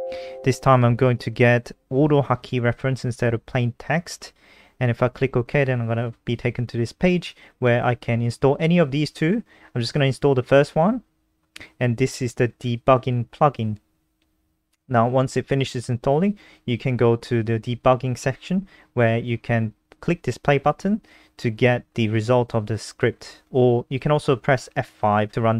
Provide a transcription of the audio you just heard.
This time I'm going to get AutoHotkey reference instead of plain text. And if I click OK, then I'm going to be taken to this page where I can install any of these two. I'm just going to install the first one. And this is the debugging plugin. Now, once it finishes installing, you can go to the debugging section where you can click this play button to get the result of the script. Or you can also press F5 to run